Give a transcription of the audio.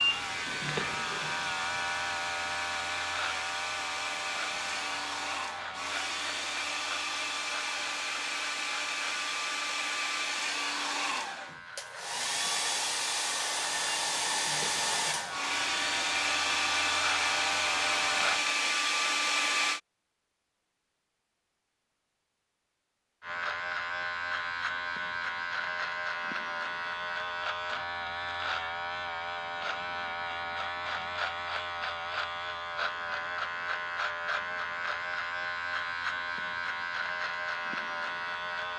(no speech)